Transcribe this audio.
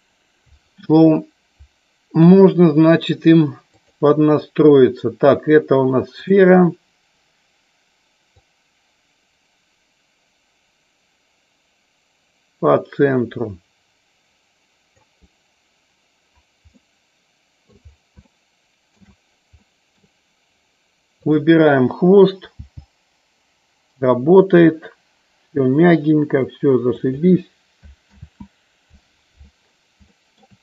Словом, можно, значит, им поднастроиться. Так, это у нас сфера. По центру. Выбираем хвост. Работает. Все мягенько, все зашибись.